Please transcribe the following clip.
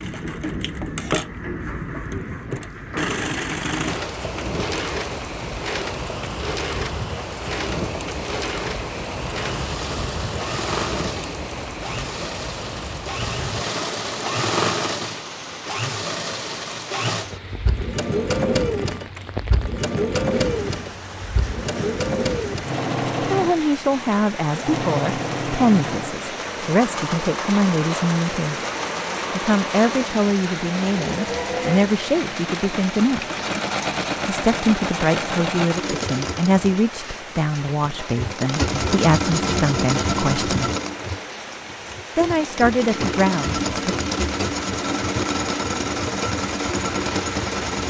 He shall have, as before, 10 necklaces. The rest you can take from my ladies in waiting. Become every color you have been made of, and every shape you could be thinking of. He stepped into the bright cozy little kitchen, and as he reached down the wash basin, he asked Mrs. Duncan a question. Then I started at the ground.